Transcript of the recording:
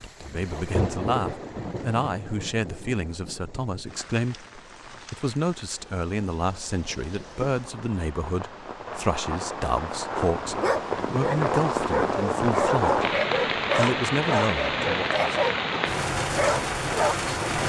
Weber began to laugh, and I, who shared the feelings of Sir Thomas, exclaimed, "It was noticed early in the last century that birds of the neighbourhood, thrushes, doves, hawks, were engulfed in it in full flight, and it was never known to what